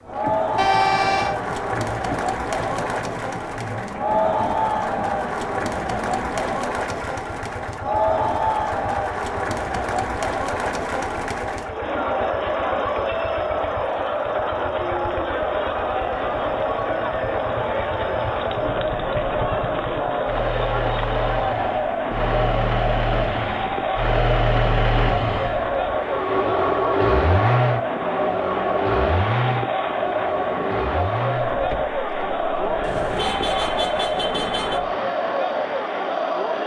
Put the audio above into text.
(no speech)